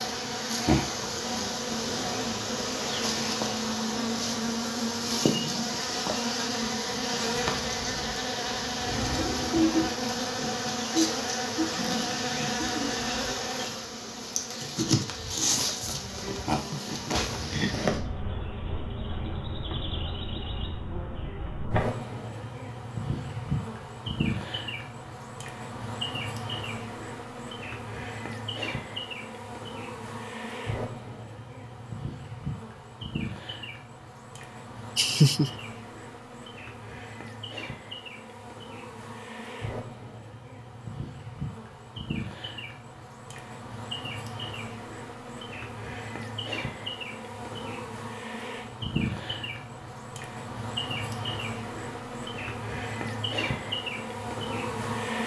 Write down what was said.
(no speech)